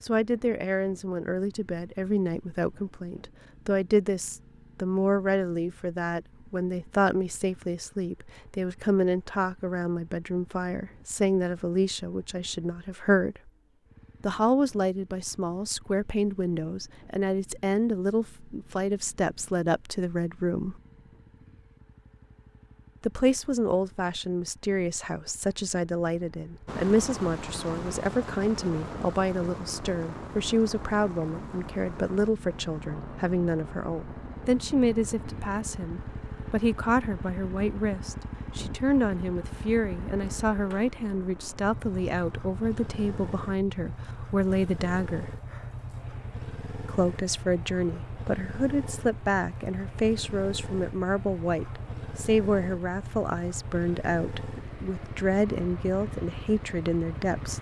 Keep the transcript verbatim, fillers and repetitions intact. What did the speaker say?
So I did their errands and went early to bed every night without complaint, though I did this the more readily for that, when they thought me safely asleep, they would come in and talk around my bedroom fire, saying that of Alicia which I should not have heard. The hall was lighted by small, square-paned windows, and at its end a little f- flight of steps led up to the Red Room. The place was an old-fashioned, mysterious house, such as I delighted in, and Missus Montresor was ever kind to me, albeit a little stern, for she was a proud woman, and cared but little for children, having none of her own. Then she made as if to pass him, but he caught her by her white wrist. She turned on him with fury, and I saw her right hand reach stealthily out over the table behind her, where lay the dagger, cloaked as for a journey, but her hood had slipped back, and her face rose from it marble white, save where her wrathful eyes burned out, with dread and guilt and hatred in their depths,